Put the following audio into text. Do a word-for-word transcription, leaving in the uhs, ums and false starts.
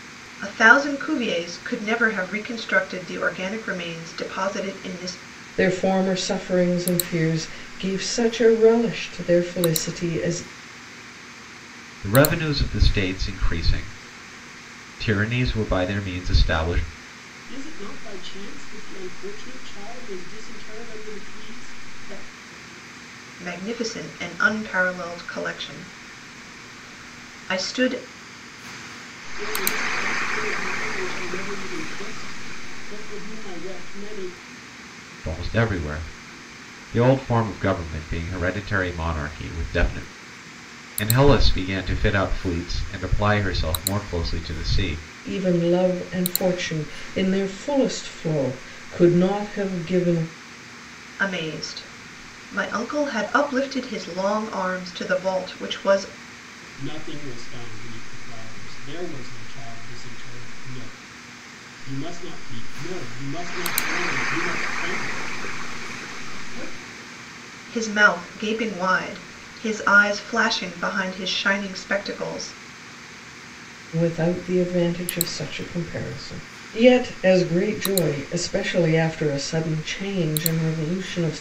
A thousand Cuviers could never have reconstructed the organic remains deposited in this. Their former sufferings and fears gave such a relish to their felicity as the revenues of the states increasing. Tyrannies were by their means established. Is it not by chance that the unfortunate child was disinterred under the trees? That magnificent and unparalleled collection. I stood almost everywhere. The old form of government being hereditary monarchy with definite. And Hellas began to fit out fleets and apply herself more closely to the sea. Even love and fortune, in their fullest flow, could not have given. Amazed. My uncle had uplifted his long arms to the vault, which was. Nothing was found beneath the flowers. There was no child disinterred. No. You must not eat. No, you must not drown. You must tremble. His mouth gaping wide, his eyes flashing behind his shining spectacles. Without the advantage of such a comparison. Yet, as great joy, especially after a sudden change and revolution of